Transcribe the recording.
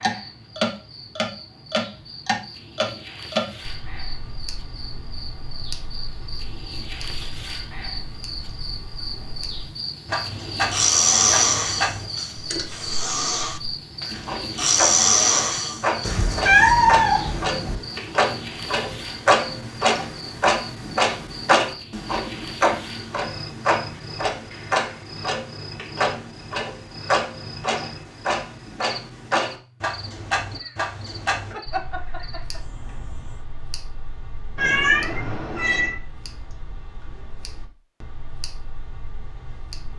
(no speech)